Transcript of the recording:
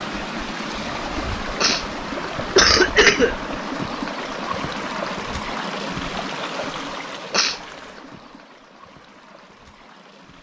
(no speech)